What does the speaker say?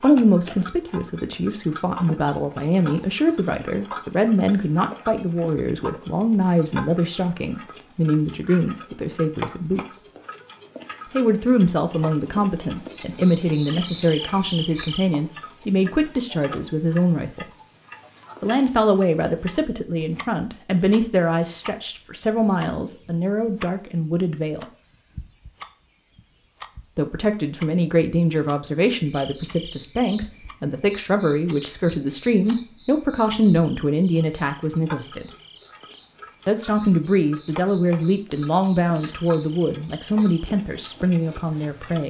One of the most conspicuous of the chiefs who fought in the Battle of Miami assured the writer the red men could not fight the warriors with long knives and leather stockings, meaning the dragoons with their sabers and boots. Hayward threw himself among the combatants, and imitating the necessary caution of his companions, he made quick discharges with his own rifle. The land fell away rather precipitately in front, and beneath their eyes stretched for several miles a narrow, dark, and wooded vale. Though protected from any great danger of observation by the precipitous banks and the thick shrubbery which skirted the stream, no precaution known to an Indian attack was neglected. Without stopping to breathe, the Delawares leaped in long bounds toward the wood, like so many panthers springing upon their prey.